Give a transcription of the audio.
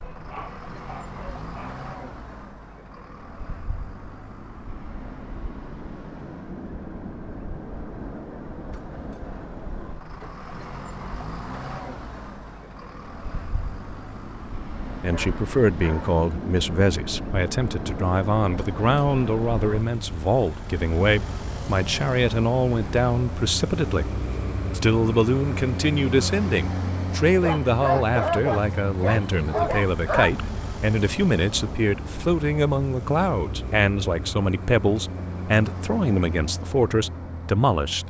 And she preferred being called Miss Vezzis. I attempted to drive on, but the ground, a rather immense vault, giving way, my chariot and all went down precipitately. Still the balloon continued ascending, trailing the hull after like a lantern at the tail of a kite, and in a few minutes appeared floating among the clouds, hands like so many pebbles, and throwing them against the fortress, demolished